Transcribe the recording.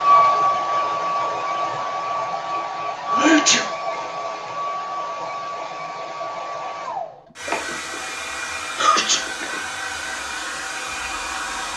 (no speech)